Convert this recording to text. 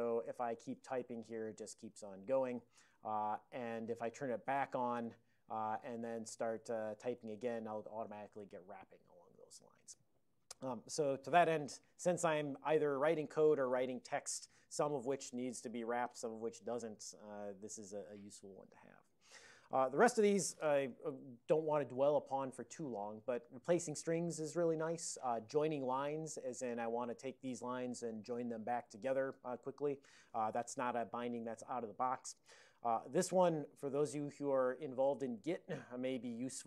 So if I keep typing here, it just keeps on going. And if I turn it back on and then start typing again, I'll automatically get wrapping along those lines. So to that end, since I'm either writing code or writing text, some of which needs to be wrapped, some of which doesn't, this is a useful one to have. The rest of these I don't want to dwell upon for too long, but replacing strings is really nice. Joining lines, as in I want to take these lines and join them back together quickly. That's not a binding that's out of the box. This one, for those of you who are involved in Git, may be useful.